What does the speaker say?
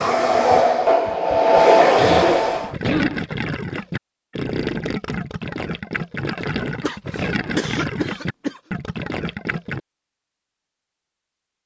(no speech)